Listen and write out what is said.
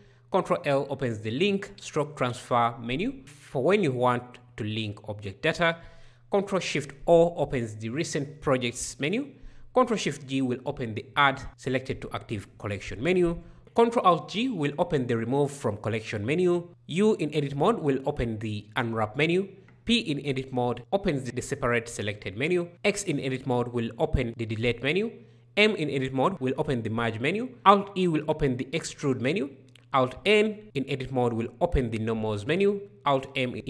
Ctrl L opens the link / transfer menu for when you want to link object data. Ctrl Shift O opens the recent projects menu. Ctrl Shift G will open the add selected to active collection menu. Ctrl Alt G will open the remove from collection menu. U in edit mode will open the unwrap menu. P in edit mode opens the separate selected menu. X in edit mode will open the delete menu. M in edit mode will open the merge menu. Alt E will open the extrude menu. Alt N in edit mode will open the normals menu. Alt M in